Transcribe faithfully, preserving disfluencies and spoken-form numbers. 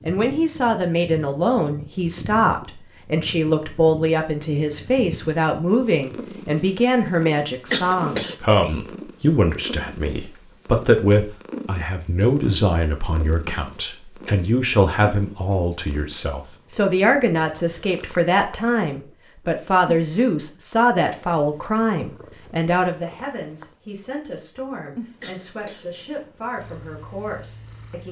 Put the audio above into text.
And when he saw the maiden alone, he stopped, and she looked boldly up into his face without moving, and began her magic song. Come, you understand me, but that with I have no design upon your count, and you shall have him all to yourself. So the Argonauts escaped for that time, but Father Zeus saw that foul crime, and out of the heavens he sent a storm, and swept the ship far from her course.